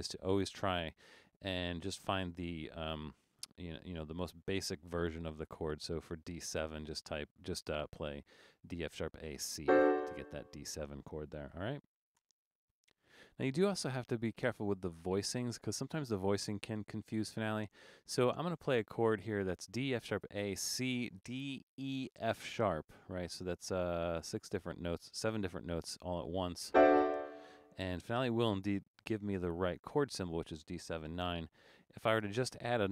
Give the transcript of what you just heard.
is to always try and just find the the most basic version of the chord. So for D7, just play D, F sharp, A, C to get that D7 chord there. All right. Now you do also have to be careful with the voicings, because sometimes the voicing can confuse finale. So I'm going to play a chord here that's D, F sharp, A, C, D, E, F sharp, right? So that's 7 different notes all at once. And finale will indeed give me the right chord symbol, which is D7, 9. If I were to just add a